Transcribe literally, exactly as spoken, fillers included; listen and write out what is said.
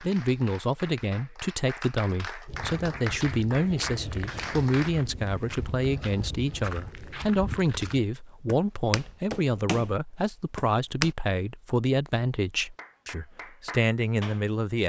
Then Vignolles offered again to take the dummy, so that there should be no necessity for Moody and Scarborough to play against each other, and offering to give one point every other rubber as the prize to be paid for the advantage. Standing in the middle of the